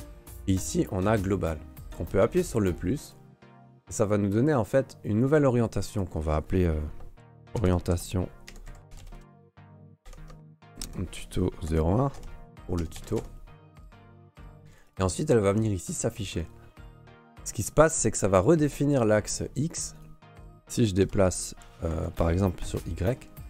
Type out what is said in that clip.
Et ici, on a Global. On peut appuyer sur le plus. Et ça va nous donner en fait une nouvelle orientation qu'on va appeler orientation tuto 01 pour le tuto. Et ensuite, elle va venir ici s'afficher. Ce qui se passe, c'est que ça va redéfinir l'axe X. Si je déplace, par exemple, sur Y,